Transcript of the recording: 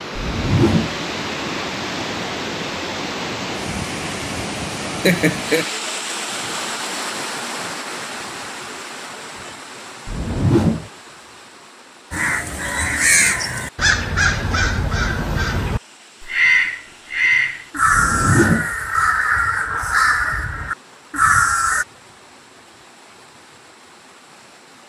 (no speech)